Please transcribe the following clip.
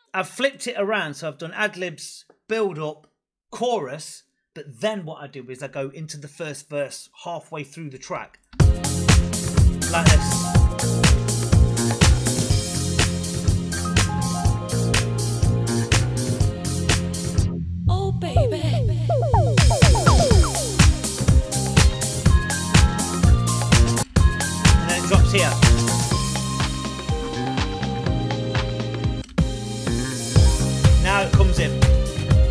I've flipped it around. So I've done ad-libs, build up, chorus. But then what I do is I go into the first verse halfway through the track. Like this. Oh, baby. And then it drops here. Now it comes in.